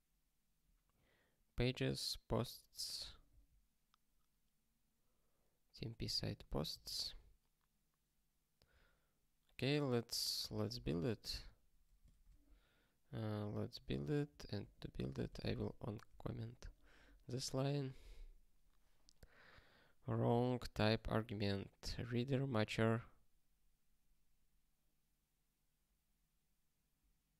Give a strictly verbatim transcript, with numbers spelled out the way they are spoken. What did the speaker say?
pages, posts, T M P site posts. Okay, let's let's build it. Uh, let's build it, and to build it I will uncomment this line. Wrong type argument, reader matcher.